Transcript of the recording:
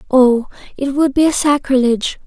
Oh, it would be a sacrilege.